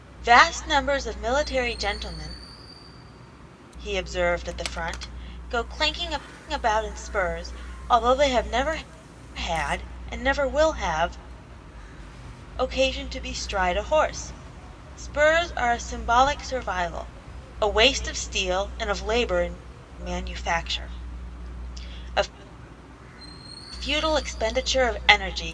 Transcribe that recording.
Vast numbers of military gentlemen, he observed at the front, go clanking about in spurs, although they have never had, and never will have, occasion to bestride a horse. Spurs are a symbolic survival, a waste of steel and of labor in manufacture, a futile expenditure of energy